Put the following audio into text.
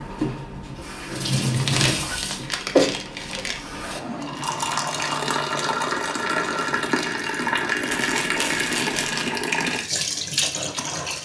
(no speech)